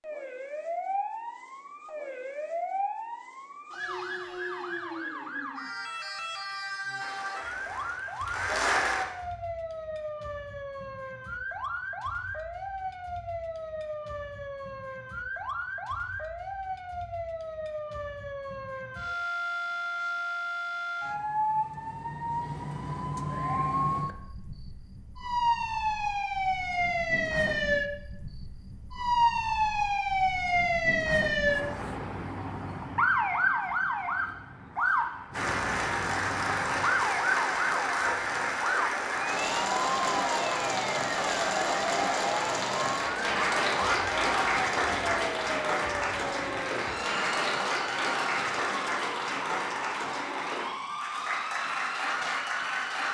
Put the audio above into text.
(no speech)